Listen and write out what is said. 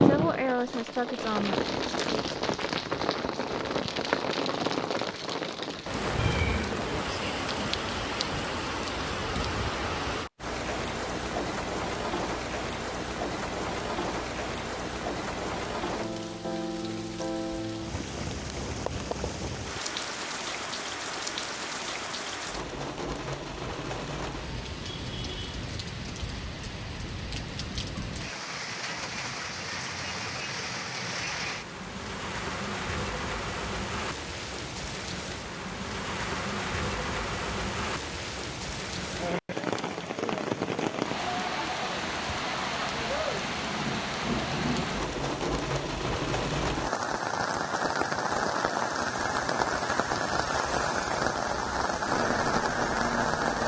Several arrows have struck its armor.